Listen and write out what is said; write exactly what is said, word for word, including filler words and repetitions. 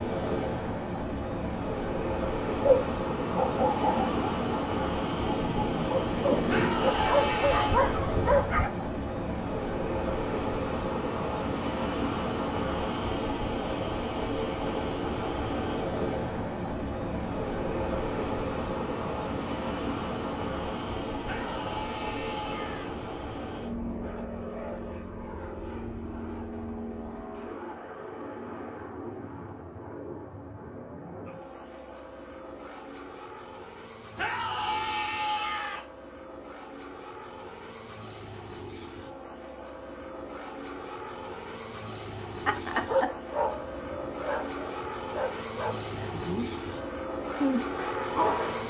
Mhm.